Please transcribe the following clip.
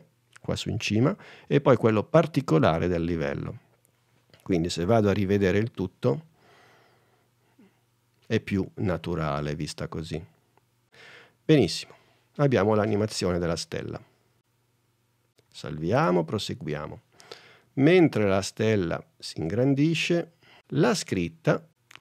qua su in cima, e poi quello particolare del livello. Quindi se vado a rivedere il tutto è più naturale vista così. Benissimo, abbiamo l'animazione della stella. Salviamo, proseguiamo. Mentre la stella si ingrandisce, la scritta